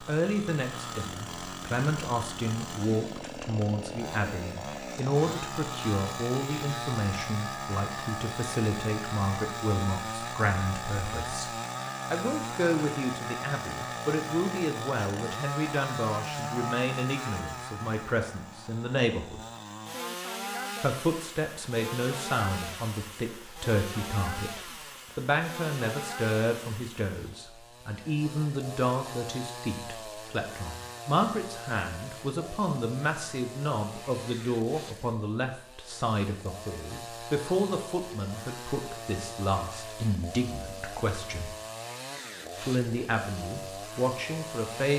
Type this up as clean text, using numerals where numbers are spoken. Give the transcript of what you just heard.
Early the next day, Clement Austin walked to Maudsley Abbey in order to procure all the information likely to facilitate Margaret Wilmot's grand purpose. "I won't go with you to the Abbey, but it will be as well that Henry Dunbar should remain in ignorance of my presence in the neighbourhood." Her footsteps made no sound on the thick Turkey carpet. The banker never stirred from his doze, and even the dog at his feet slept on. Margaret's hand was upon the massive knob of the door upon the left side of the hall before the footman had put this last indignant question. In the avenue, watching for a favour